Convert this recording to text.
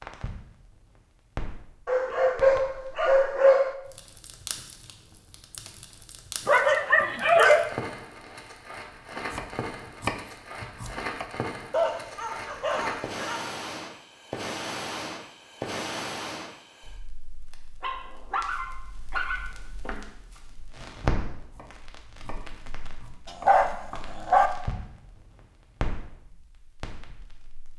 (no speech)